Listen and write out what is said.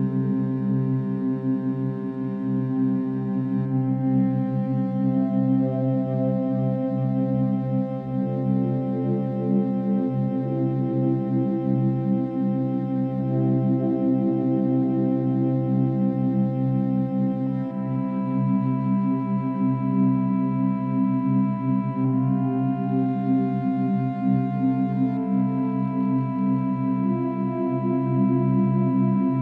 (no speech)